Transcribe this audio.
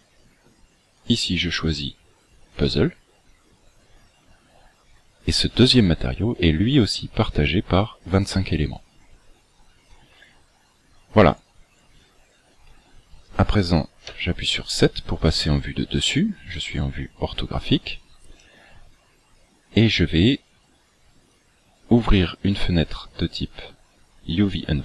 Ici je choisis Puzzle. Et ce deuxième matériau est lui aussi partagé par 25 éléments. Voilà. À présent, j'appuie sur 7 pour passer en vue de dessus. Je suis en vue orthographique. Et je vais ouvrir une fenêtre de type UV